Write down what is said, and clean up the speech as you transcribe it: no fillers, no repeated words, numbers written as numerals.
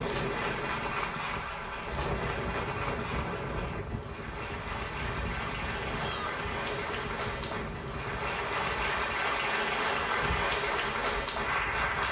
(no speech)